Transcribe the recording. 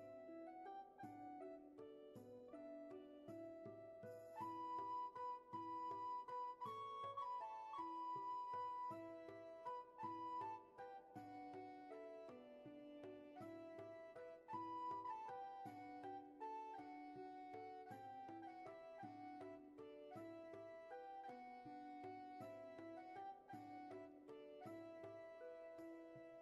(no speech)